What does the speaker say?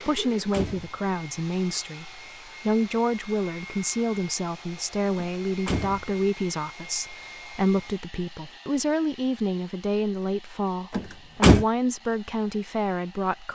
Pushing his way through the crowds in Main Street, young George Willard concealed himself in the stairway leading to Dr. Reefy's office and looked at the people. It was early evening of a day in the late fall, and the Winesburg County Fair had brought